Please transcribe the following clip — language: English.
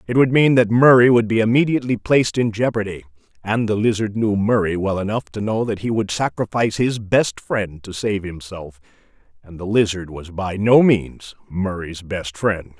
It would mean that Murray would be immediately placed in jeopardy, and the lizard knew Murray well enough to know that he would sacrifice his best friend to save himself, and the lizard was by no means Murray's best friend.